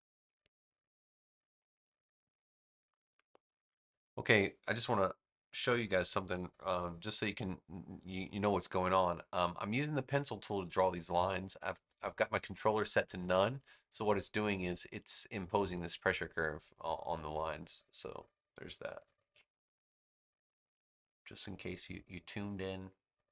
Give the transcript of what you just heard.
Okay, I just want to show you guys something, just so you know what's going on. I'm using the pencil tool to draw these lines. I've got my controller set to none, so what it's doing is it's imposing this pressure curve on the lines. So there's that. Just in case you tuned in.